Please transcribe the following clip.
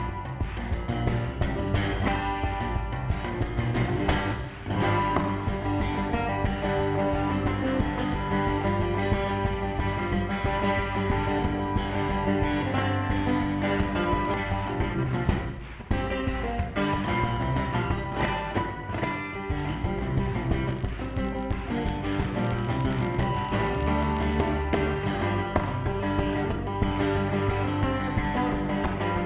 (no speech)